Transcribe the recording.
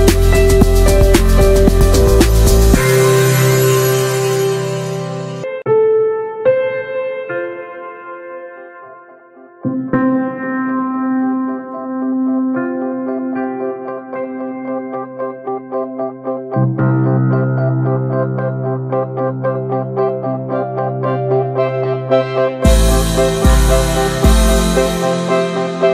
(no speech)